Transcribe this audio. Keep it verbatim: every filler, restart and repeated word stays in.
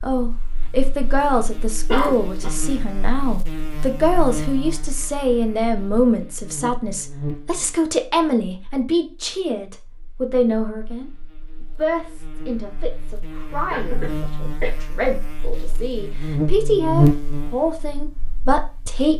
Oh, if the girls at the school were to see her now, the girls who used to say in their moments of sadness, "Let us go to Emily and be cheered," would they know her again? Burst into fits of crying, which was dreadful to see. Pity her, poor thing, but take